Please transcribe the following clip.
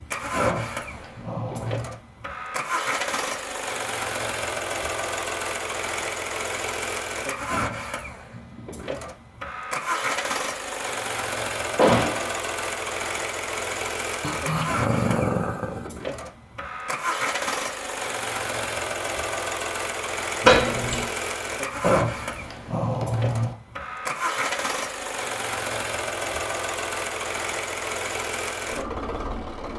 (no speech)